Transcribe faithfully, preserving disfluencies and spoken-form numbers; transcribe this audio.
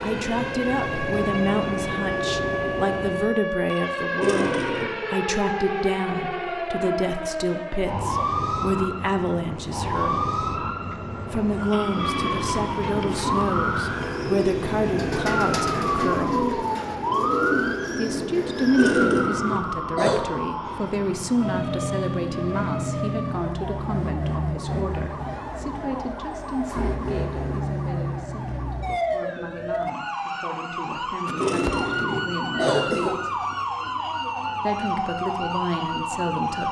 I tracked it up where the mountains hunch, like the vertebrae of the world. I tracked it down to the death-stilled pits, where the avalanches hurl. From the gloams to the sacerdotal snows, where the carded clouds curl. The astute Dominican is not a directory, for very soon after celebrating Mass, he had gone to the convent of his order, situated just inside the gate of Isabella the Second, or of Magellan, according to what Henry had to the agreement. They drink but little wine and seldom touch